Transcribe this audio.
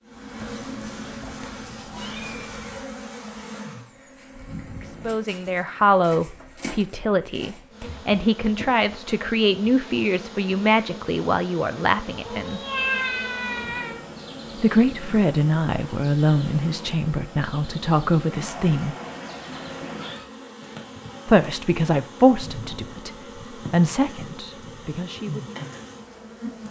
exposing their hollow futility, and he contrives to create new fears for you magically while you are laughing at him. The great Fred and I were alone in his chamber now to talk over this theme. First, because I forced her to do it, and second, because she would...